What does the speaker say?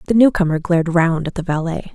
The newcomer glared round at the valet.